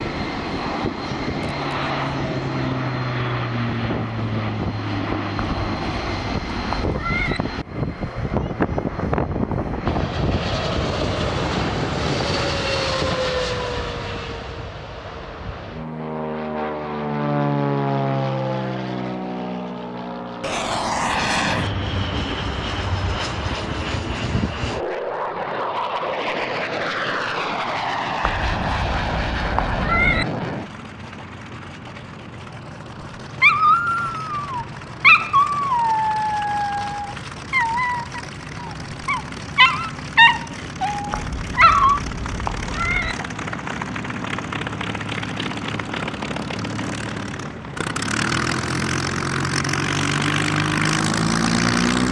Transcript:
(no speech)